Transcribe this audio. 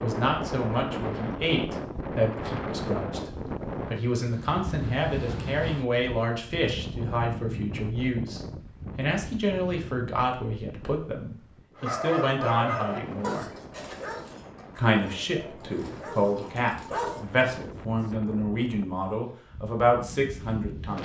was not so much what he ate that the keepers grudged, but he was in the constant habit of carrying away large fish to hide for future use, and as he generally forgot where he had put them, he still went on hiding more. A kind of ship, too, called a cap, a vessel formed on the Norwegian model of about 600 tons.